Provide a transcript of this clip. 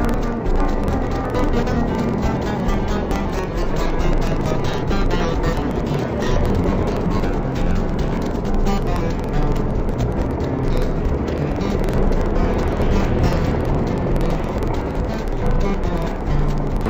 (no speech)